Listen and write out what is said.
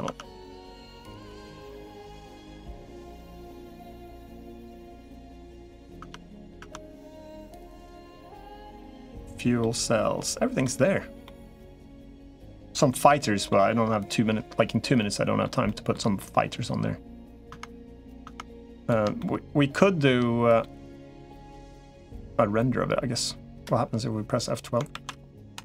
Fuel cells. Everything's there. Some fighters, but I don't have 2 minutes. Like in 2 minutes, I don't have time to put some fighters on there. We could do a render of it, I guess. What happens if we press F12?